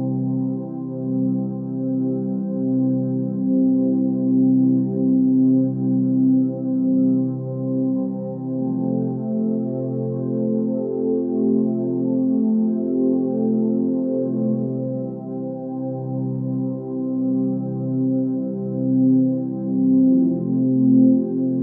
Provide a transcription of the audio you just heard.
(no speech)